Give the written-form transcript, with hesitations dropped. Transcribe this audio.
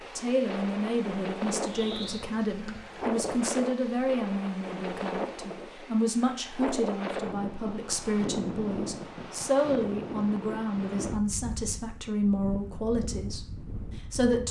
tailor in the neighbourhood of Mr. Jacob's academy, he was considered a very unamiable character, and was much hooted after by public-spirited boys, solely on the ground of his unsatisfactory moral qualities, so that